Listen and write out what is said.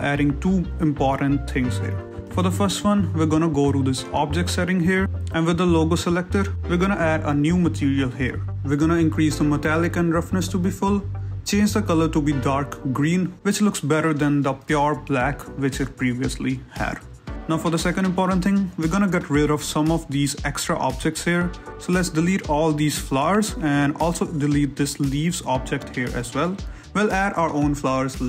adding two important things here. For the first one, we're gonna go to this object setting here, and with the logo selector, we're gonna add a new material here. We're gonna increase the metallic and roughness to be full, change the color to be dark green, which looks better than the pure black which it previously had. Now for the second important thing, we're gonna get rid of some of these extra objects here. So let's delete all these flowers and also delete this leaves object here as well. We'll add our own flowers